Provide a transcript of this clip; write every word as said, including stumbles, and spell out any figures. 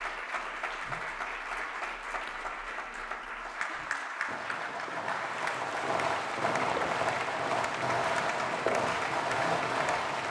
(no speech)